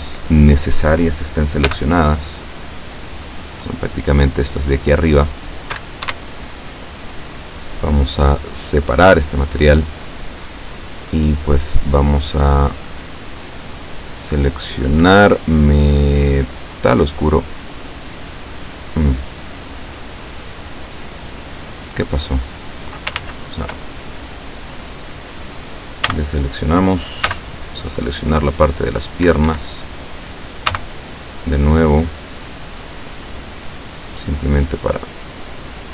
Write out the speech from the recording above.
necesarias estén seleccionadas. Son prácticamente estas de aquí arriba. Vamos a separar este material y pues vamos a seleccionar metal oscuro. ¿Qué pasó? Deseleccionamos. Vamos a seleccionar la parte de las piernas de nuevo, simplemente para